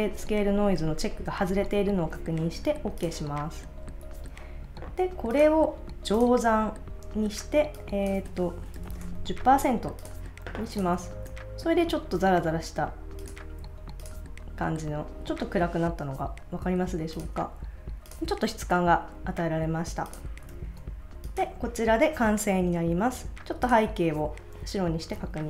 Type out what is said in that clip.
スケールノイズのチェックが外れているのを確認して OK します。でこれを乗算にして、10% にします。それでちょっとザラザラした感じのちょっと暗くなったのが分かりますでしょうか。ちょっと質感が与えられました。でこちらで完成になります。ちょっと背景を白にして確認